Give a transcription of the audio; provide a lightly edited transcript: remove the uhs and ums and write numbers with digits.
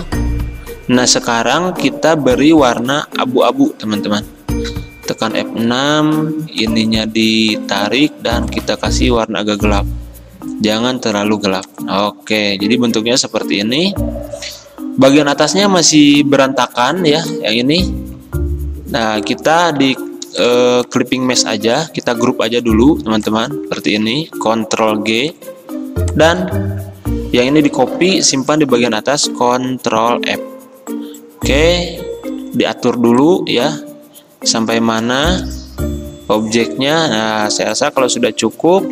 Nah, sekarang kita beri warna abu-abu, teman-teman. Tekan F6, ininya ditarik dan kita kasih warna agak gelap. Jangan terlalu gelap. Oke, jadi bentuknya seperti ini. Bagian atasnya masih berantakan ya, yang ini. Nah, kita di clipping mesh aja, kita grup aja dulu, teman-teman. Seperti ini, Ctrl G. Dan yang ini di copy, simpan di bagian atas, Ctrl F. Oke, diatur dulu ya, sampai mana objeknya. Nah, saya rasa kalau sudah cukup,